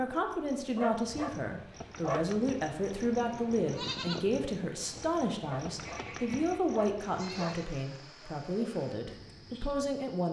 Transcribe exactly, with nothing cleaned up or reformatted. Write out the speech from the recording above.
Her confidence did not deceive her. The resolute effort threw back the lid and gave to her astonished eyes the view of a white cotton counterpane, properly folded, reposing at one